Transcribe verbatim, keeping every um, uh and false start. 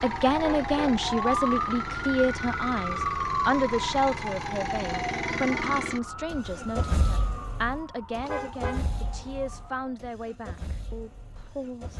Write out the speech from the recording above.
Again and again she resolutely cleared her eyes under the shelter of her veil when passing strangers noticed her. And again and again the tears found their way back, all pause